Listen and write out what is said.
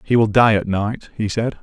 "He will die at night," he said.